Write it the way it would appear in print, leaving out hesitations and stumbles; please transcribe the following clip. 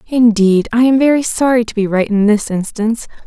Indeed, I am very sorry to be right in this instance,